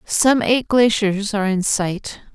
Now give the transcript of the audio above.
Some 8 glaciers are in sight.